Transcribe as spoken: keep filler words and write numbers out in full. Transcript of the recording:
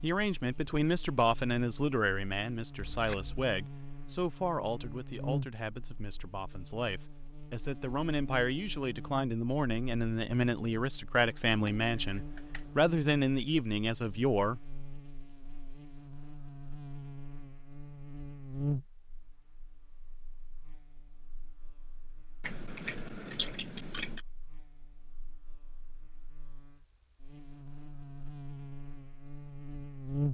The arrangement between Mister Boffin and his literary man, Mister Silas Wegg, so far altered with the altered habits of Mister Boffin's life, as that the Roman Empire usually declined in the morning and in the eminently aristocratic family mansion, rather than in the evening as of yore.